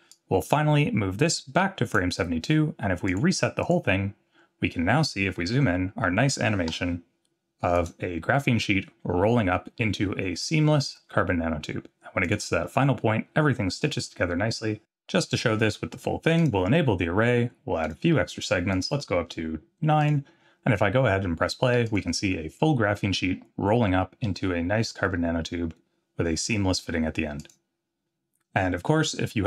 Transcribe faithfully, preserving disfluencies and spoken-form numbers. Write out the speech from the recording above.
We'll finally move this back to frame seventy-two, and if we reset the whole thing, we can now see, if we zoom in, our nice animation of a graphene sheet rolling up into a seamless carbon nanotube. And when it gets to that final point, everything stitches together nicely. Just to show this with the full thing, we'll enable the array, we'll add a few extra segments, let's go up to nine, and if I go ahead and press play, we can see a full graphene sheet rolling up into a nice carbon nanotube with a seamless fitting at the end. And of course, if you